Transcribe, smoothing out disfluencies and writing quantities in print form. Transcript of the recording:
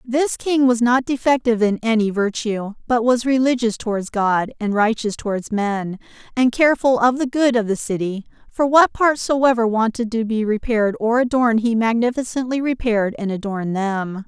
This king was not defective in any virtue, but was religious towards God and righteous towards men, and careful of the good of the city. For what part soever wanted to be repaired or adorned, he magnificently repaired and adorned them.